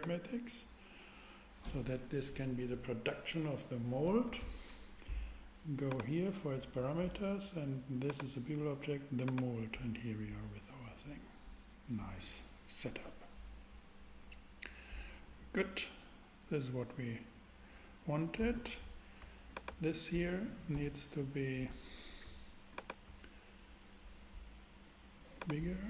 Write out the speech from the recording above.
matrix, so that this can be the production of the mold. Go here for its parameters, and this is the people object, the mold, and here we are with our thing. Nice setup. Good. This is what we wanted. This here needs to be bigger.